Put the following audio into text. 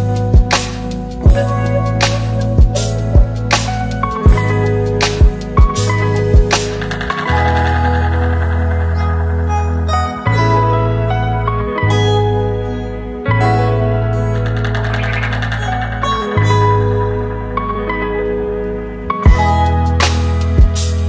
(no speech)